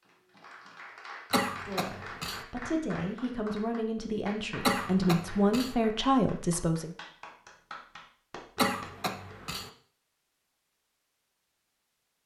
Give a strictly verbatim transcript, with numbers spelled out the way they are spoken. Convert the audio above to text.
But today he comes running into the entry and meets one fair child disposing.